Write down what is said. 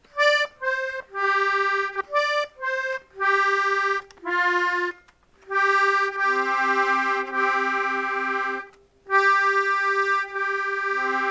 (no speech)